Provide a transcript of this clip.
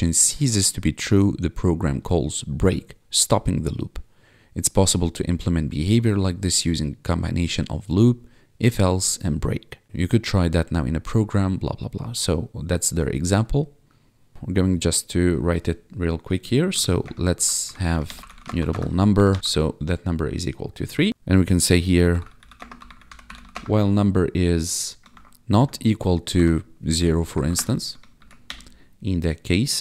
ceases to be true, the program calls break, stopping the loop. It's possible to implement behavior like this using a combination of loop, if else, and break. You could try that now in a program, blah, blah, blah. So that's their example. We're going just to write it real quick here. So let's have mutable number. So that number is equal to 3. And we can say here, while number is not equal to 0, for instance, in that case,